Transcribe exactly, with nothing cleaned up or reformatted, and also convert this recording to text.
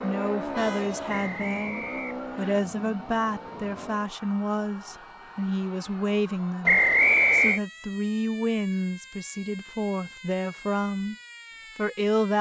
No feathers had they, but as of a bat their fashion was, and he was waving them, so that three winds proceeded forth therefrom, for ill that